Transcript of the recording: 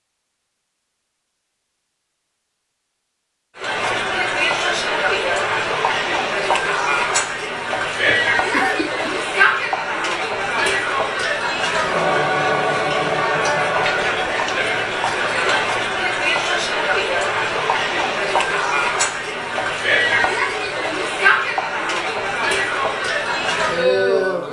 (no speech)